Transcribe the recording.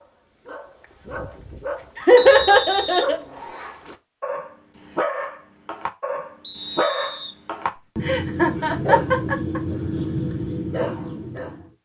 (no speech)